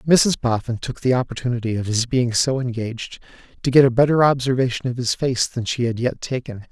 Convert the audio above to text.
Mrs. Boffin took the opportunity of his being so engaged to get a better observation of his face than she had yet taken.